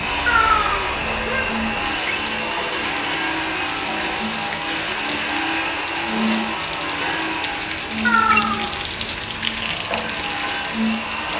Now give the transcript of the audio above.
(no speech)